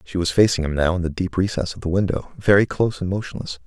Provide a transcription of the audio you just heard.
She was facing him now in the deep recess of the window, very close and motionless.